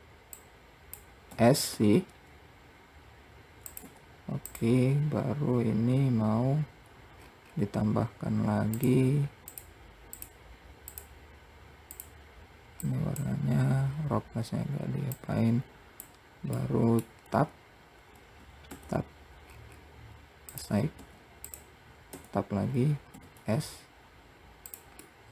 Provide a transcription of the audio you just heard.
S sih. Oke, baru ini mau ditambahkan lagi ini warnanya, roughness-nya agak diapain, baru tab aside, tab lagi S,